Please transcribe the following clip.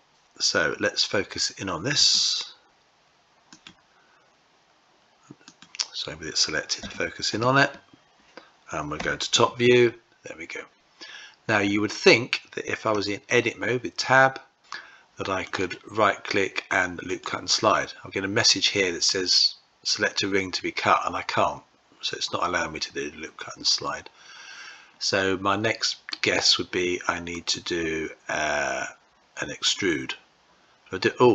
So let's focus in on this. So with it selected, focus in on it, and we'll go to top view. There we go. Now you would think that if I was in edit mode with tab, that I could right click and loop, cut and slide. I'll get a message here that says select a ring to be cut, and I can't, so it's not allowing me to do loop, cut and slide. So my next guess would be I need to do an extrude.